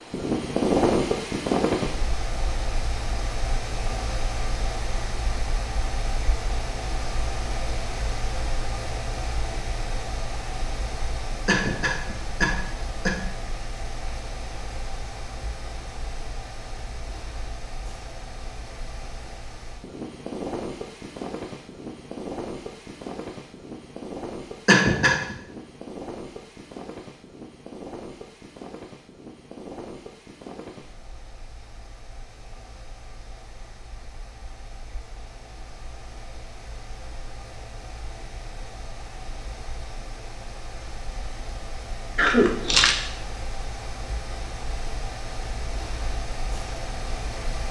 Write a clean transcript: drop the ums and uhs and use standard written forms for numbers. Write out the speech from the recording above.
(no speech)